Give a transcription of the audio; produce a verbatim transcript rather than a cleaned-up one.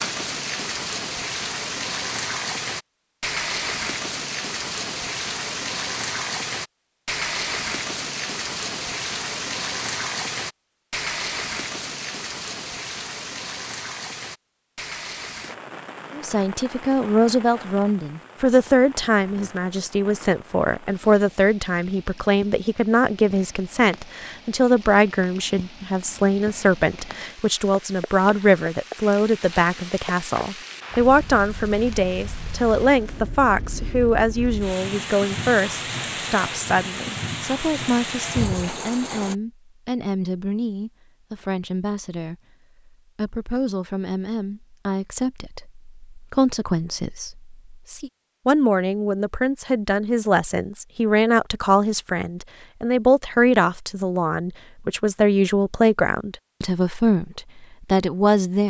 Scientifica Roosevelt Rondon. For the third time His Majesty was sent for, and for the third time he proclaimed that he could not give his consent until the bridegroom should have slain a serpent, which dwelt in a broad river that flowed at the back of the castle. They walked on for many days, till at length the fox, who, as usual, was going first, stopped suddenly. Support Martha Steele with M M and M. de Bernis, the French ambassador. A proposal from M M. I accept it. Consequences. See. One morning, when the prince had done his lessons, he ran out to call his friend, and they both hurried off to the lawn, which was their usual playground. Have affirmed that it was there